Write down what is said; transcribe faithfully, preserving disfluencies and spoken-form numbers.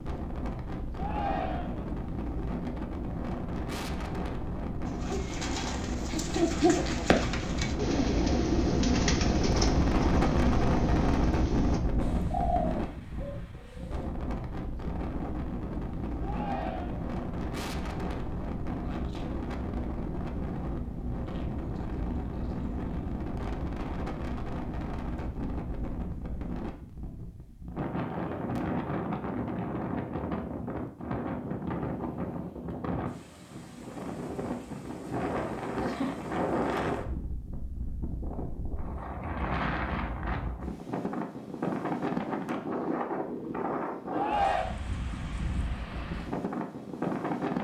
(no speech)